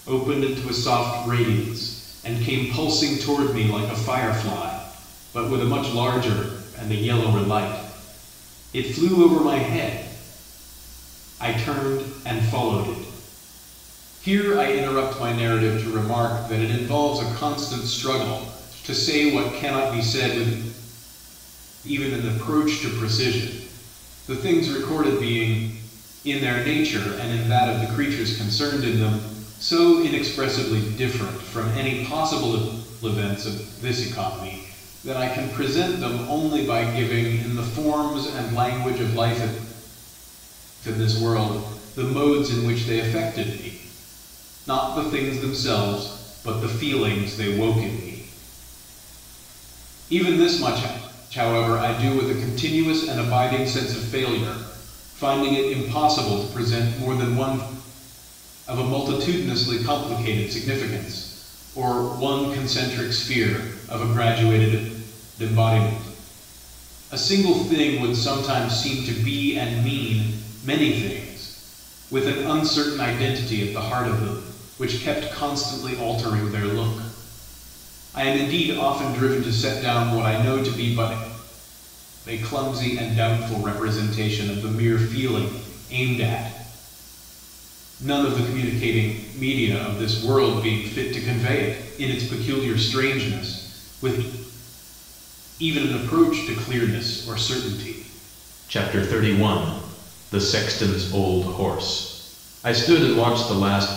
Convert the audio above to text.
opened into a soft radiance, and came pulsing toward me like a firefly, but with a much larger and a yellower light. It flew over my head. I turned and followed it. Here I interrupt my narrative to remark that it involves a constant struggle to say what cannot be said with even an approach to precision, the things recorded being, in their nature and in that of the creatures concerned in them, so inexpressibly different from any possible events of this economy that I can present them only by giving, in the forms and language of life in this world, the modes in which they affected me. Not the things themselves, but the feelings they woke in me. Even this much, however, I do with a continuous and abiding sense of failure, finding it impossible to present more than one of a multitudinously complicated significance, or one concentric sphere of a graduated embodiment. A single thing would sometimes seem to be and mean many things, with an uncertain identity at the heart of them, which kept constantly altering their look. I am indeed often driven to set down what I know to be but a clumsy and doubtful representation of the mere feeling aimed at, none of the communicating media of this world being fit to convey it in its peculiar strangeness, with even an approach to clearness or certainty. Chapter 31. The Sexton's Old Horse. I stood and watched the last